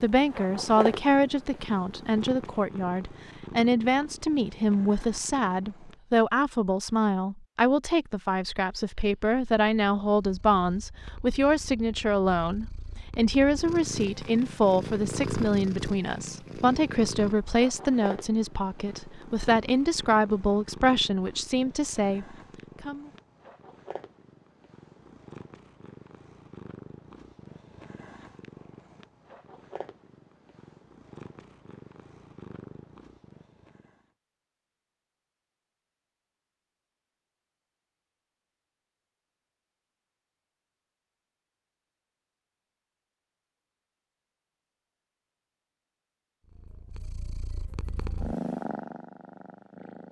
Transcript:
The banker saw the carriage of the Count enter the courtyard, and advanced to meet him with a sad, though affable smile. "I will take the 5 scraps of paper that I now hold as bonds, with your signature alone, and here is a receipt in full for the 6 million between us." Monte Cristo replaced the notes in his pocket, with that indescribable expression which seemed to say, "Come."